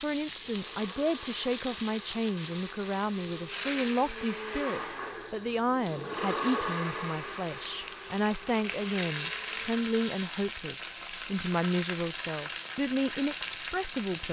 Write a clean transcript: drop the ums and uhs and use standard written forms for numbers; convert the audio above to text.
For an instant I dared to shake off my chains and look around me with a free and lofty spirit, but the iron had eaten into my flesh, and I sank again, trembling and hopeless, into my miserable self. It gave me inexpressible